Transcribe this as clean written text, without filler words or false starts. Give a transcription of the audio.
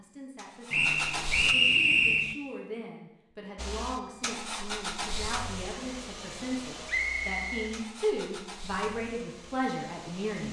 and sat beside. She was sure then, but had long since begun to doubt the evidence of her senses, that he, too, vibrated with pleasure at the nearing.